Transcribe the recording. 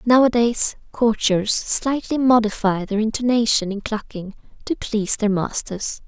Nowadays, courtiers slightly modify their intonation in clucking to please their masters.